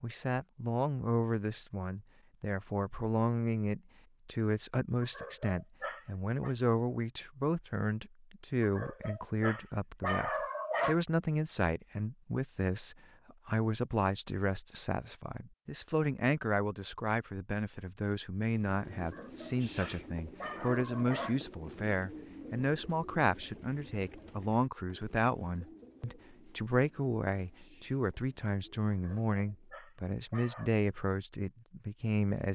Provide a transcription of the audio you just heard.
We sat long over this one, therefore prolonging it to its utmost extent, and when it was over, we both turned to and cleared up the wreck. There was nothing in sight, and with this, I was obliged to rest satisfied. This floating anchor I will describe for the benefit of those who may not have seen such a thing, for it is a most useful affair, and no small craft should undertake a long cruise without one. To break away 2 or 3 times during the morning, but as midday approached, it became as